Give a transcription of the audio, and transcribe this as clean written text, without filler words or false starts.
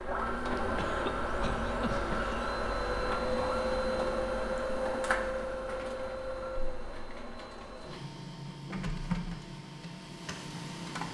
(no speech)